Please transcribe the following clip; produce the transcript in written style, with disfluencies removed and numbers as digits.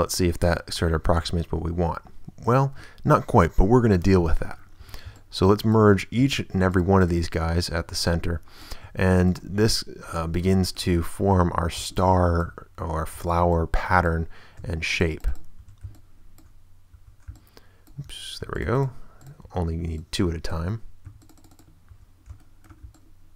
Let's see if that sort of approximates what we want. Well, not quite, but we're going to deal with that. So let's merge each and every one of these guys at the center, and this begins to form our star or flower pattern and shape. Oops, there we go. Only need 2 at a time.